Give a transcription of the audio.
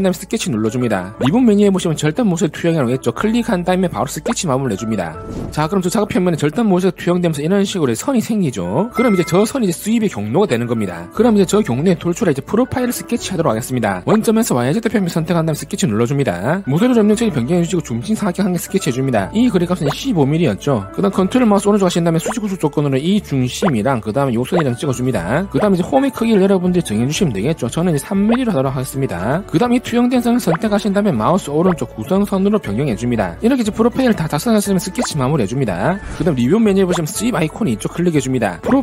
그 다음에 스케치 눌러줍니다. 리본 메뉴에 보시면 절단 모서리 투영이라고 했죠. 클릭한 다음에 바로 스케치 마무리를 해줍니다. 자, 그럼 저 작업 표면에 절단 모서리가 투영되면서 이런 식으로 선이 생기죠. 그럼 이제 저 선이 이제 수입의 경로가 되는 겁니다. 그럼 이제 저 경로에 돌출해 이제 프로파일을 스케치하도록 하겠습니다. 원점에서 YZ 표면 선택한 다음에 스케치 눌러줍니다. 모서리 점령적인 변경해주시고 줌칭 사각형 한 개 스케치해줍니다. 이 그립값은 15mm였죠. 그 다음 컨트롤 마우스 오른쪽 하신 다음에 수직 구속 조건으로 이 중심이랑 그 다음에 요선이랑 찍어줍니다. 그 다음에 이제 홈의 크기를 여러분들이 정해주시면 되겠죠. 저는 이제 3mm로 하도록 하겠습니다. 그 다음 이 투영된 선을 선택하신 다음에 마우스 오른쪽 구성선으로 변경해줍니다. 이렇게 이제 프로파일을 다 작성하시면 스케치 마무리해줍니다. 그 다음 리뷰 메뉴에 보시면 스윕 아이콘이 있죠. 클릭해줍니다.